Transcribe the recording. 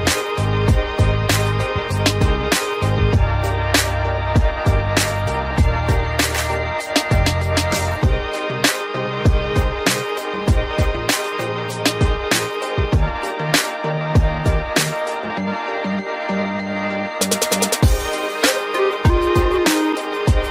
(no speech)